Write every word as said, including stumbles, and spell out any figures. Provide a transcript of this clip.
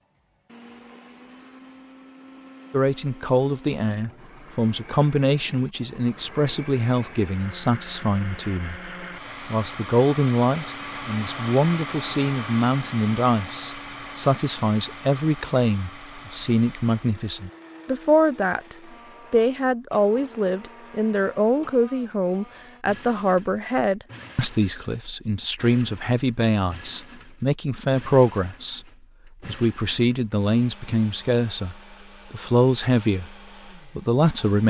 the exhilarating cold of the air forms a combination which is inexpressibly health-giving and satisfying to them, whilst the golden light on this wonderful scene of mountain and ice satisfies every claim of scenic magnificence. Before that, they had always lived in their own cozy home at the harbour head. Past these cliffs into streams of heavy bay ice, making fair progress. As we proceeded, the lanes became scarcer, the floes heavier, but the latter remained